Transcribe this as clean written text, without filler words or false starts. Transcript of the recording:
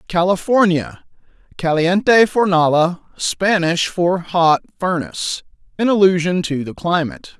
California, caliente fornala, Spanish for hot furnace, an allusion to the climate.